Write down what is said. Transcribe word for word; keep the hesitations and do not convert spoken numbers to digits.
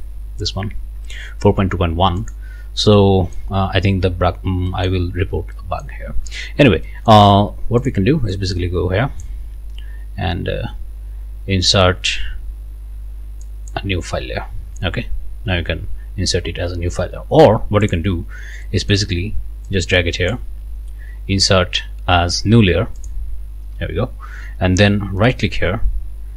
this one, four point two point one. So uh, I think the um, I will report a bug here. Anyway, uh, what we can do is basically go here and uh, insert a new file layer. Okay, now you can insert it as a new file layer, or what you can do is basically just drag it here, insert as new layer. There we go, and then right click here